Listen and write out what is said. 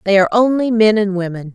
They are only men and women.